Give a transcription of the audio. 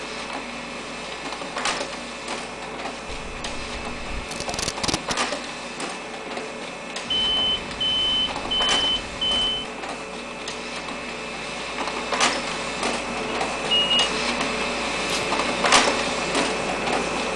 (no speech)